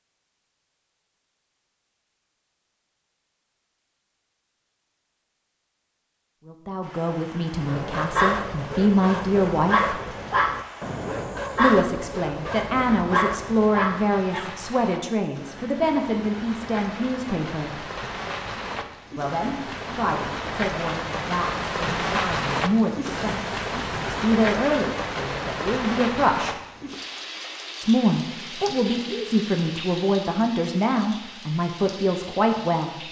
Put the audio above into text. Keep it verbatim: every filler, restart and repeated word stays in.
Wilt thou go with me to my castle and be my dear wife?" Lewis explained that Anna was exploring various sweater trades for the benefit of an East End newspaper. "Well then, try it," said Wharton at last, when his mind was more than set. "Be there early, or there will be a crush. What's more, it will be easy for me to avoid the hunters now, and my foot feels quite well.